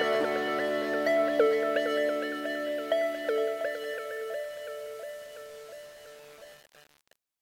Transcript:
(no speech)